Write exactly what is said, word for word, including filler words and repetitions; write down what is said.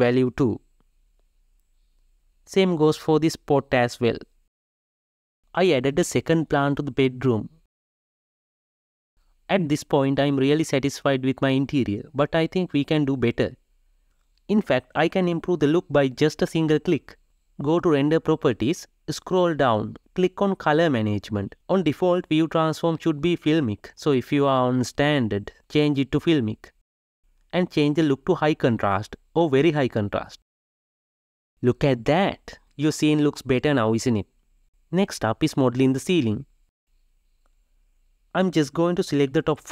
value too. Same goes for this pot as well. I added a second plant to the bedroom. At this point, I am really satisfied with my interior, but I think we can do better. In fact, I can improve the look by just a single click. Go to Render Properties, scroll down, click on Color Management. On default, View Transform should be Filmic, so if you are on Standard, change it to Filmic. And change the look to High Contrast or Very High Contrast. Look at that! Your scene looks better now, isn't it? Next up is modeling the ceiling. I'm just going to select the top